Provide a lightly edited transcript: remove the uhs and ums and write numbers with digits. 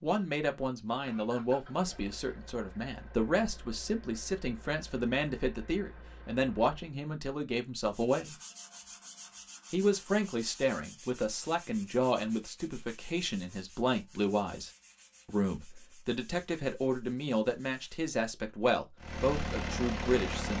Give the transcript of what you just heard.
One made up one's mind the lone wolf must be a certain sort of man. The rest was simply sifting Frantz for the man to fit the theory, and then watching him until he gave himself away. He was frankly staring, with a slackened jaw and with stupefaction in his blank blue eyes. Room. The detective had ordered a meal that matched his aspect well, both of true British